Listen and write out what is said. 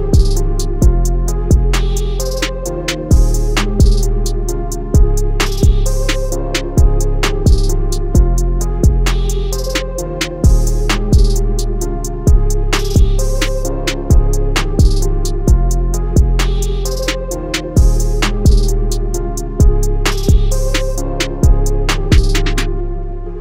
(no speech)